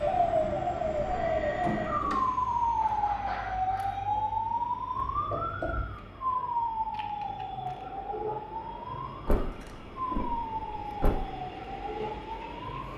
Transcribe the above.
(no speech)